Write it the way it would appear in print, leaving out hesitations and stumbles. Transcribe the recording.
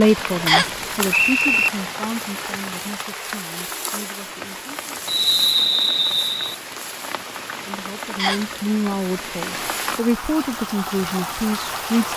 late for them. So the treaty between France and Spain was not yet signed, and it was the in the hope that meanwhile would fall. The report of the conclusion of peace reached